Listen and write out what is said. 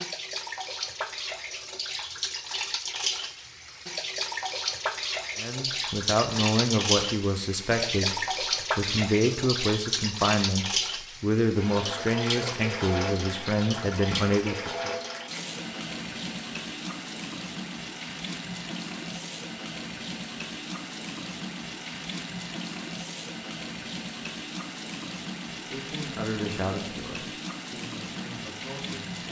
and, without knowing of what he was suspected, was conveyed to a place of confinement, whither the most strenuous enquiries of his friends had been unable to carry. Lucian uttered a shout of joy. He was returned but told this